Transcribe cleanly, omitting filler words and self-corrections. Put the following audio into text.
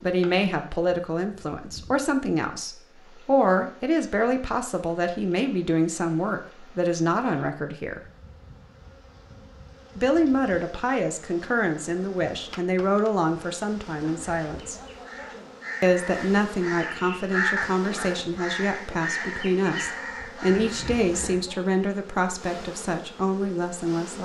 but he may have political influence or something else. Or it is barely possible that he may be doing some work that is not on record here. Billy muttered a pious concurrence in the wish, and they rode along for some time in silence. It is that nothing like confidential conversation has yet passed between us, and each day seems to render the prospect of such only less and less likely.